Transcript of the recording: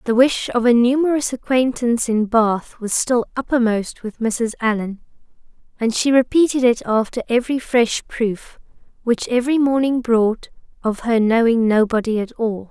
The wish of a numerous acquaintance in Bath was still uppermost with Mrs. Allen, and she repeated it after every fresh proof, which every morning brought, of her knowing nobody at all.